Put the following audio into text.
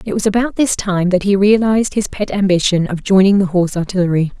It was about this time that he realized his pet ambition of joining the Horse Artillery.